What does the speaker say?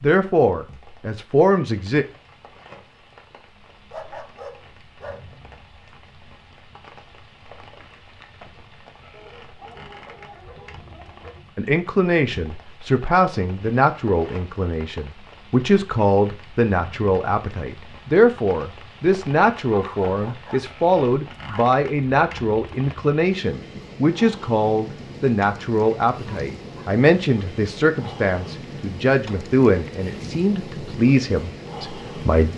Therefore, as forms exist, an inclination surpassing the natural inclination, which is called the natural appetite. Therefore, this natural form is followed by a natural inclination, which is called the natural appetite. I mentioned this circumstance to Judge Methuen, and it seemed to please him. My